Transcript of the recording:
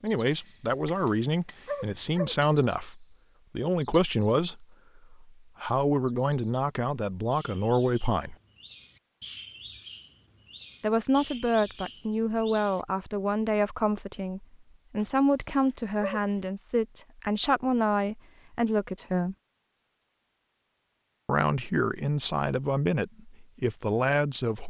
Anyways, that was our reasoning, and it seemed sound enough. The only question was how we were going to knock out that block of Norway pine. There was not a bird but knew her well after one day of comforting, and some would come to her hand and sit and shut one eye and look at her. Around here inside of a minute, if the lads of